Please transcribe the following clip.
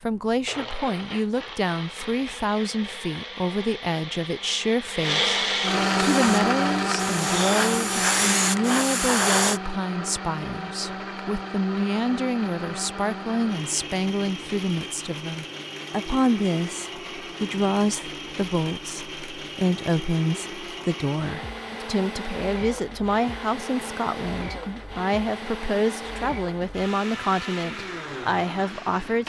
From Glacier Point, you look down 3,000 feet over the edge of its sheer face to the meadows and groves and innumerable yellow pine spires, with the meandering river sparkling and spangling through the midst of them. Upon this, he draws the bolts and opens the door. To pay a visit to my house in Scotland. I have proposed traveling with him on the continent. I have offered